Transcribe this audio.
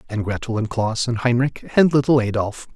and Gretel and Klaus and Heinrich and little Adolf.